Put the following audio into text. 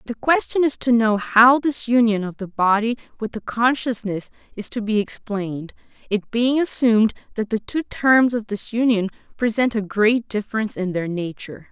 The question is to know how this union of the body with the consciousness is to be explained, it being assumed that the two terms of this union present a great difference in their nature.